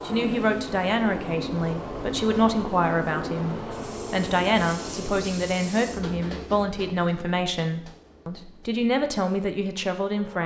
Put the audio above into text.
She knew he wrote to Diana occasionally, but she would not inquire about him, and Diana, supposing that Anne heard from him, volunteered no information. "Did you never tell me that you had travelled in France?"